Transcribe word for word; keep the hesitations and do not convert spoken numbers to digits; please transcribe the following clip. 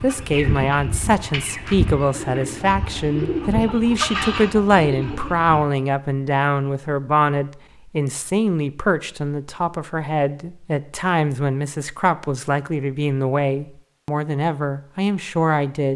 This gave my aunt such unspeakable satisfaction that I believe she took a delight in prowling up and down with her bonnet insanely perched on the top of her head at times when Missus Krupp was likely to be in the way. More than ever, I am sure I did.